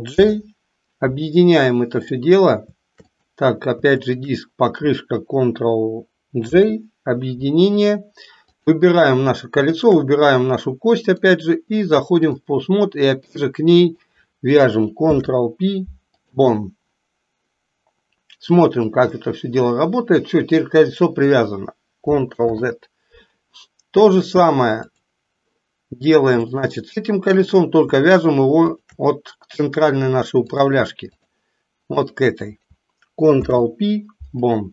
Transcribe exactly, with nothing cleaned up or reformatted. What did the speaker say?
джей. Объединяем это все дело. Так, опять же диск, покрышка, контрол джей, объединение. Выбираем наше колесо, выбираем нашу кость опять же и заходим в постмод и опять же к ней вяжем контрол пи, бон. Смотрим, как это все дело работает. Все, теперь колесо привязано. контрол зет. То же самое делаем, значит, с этим колесом, только вяжем его от центральной нашей управляшки. Вот к этой. контрол пи, бон.